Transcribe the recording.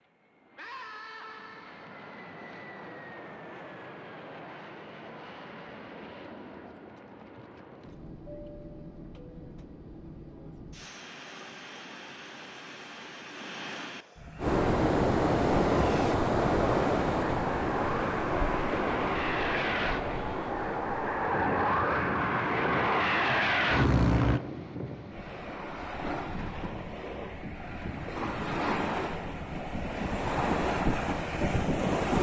(no speech)